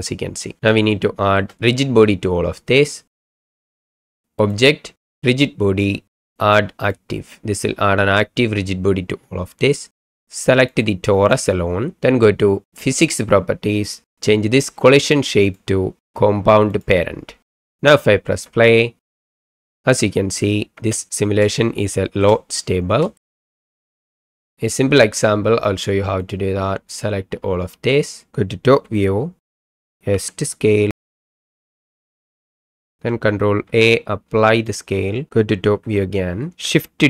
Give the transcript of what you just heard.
as you can see. Now we need to add rigid body to all of this. Object, rigid body, add active. This will add an active rigid body to all of this. Select the torus alone. Then go to physics properties. Change this collision shape to compound parent. Now if I press play, as you can see, this simulation is a lot stable. A simple example, I'll show you how to do that. Select all of this. Go to top view, S to scale. Then Ctrl A, apply the scale. Go to top view again. Shift to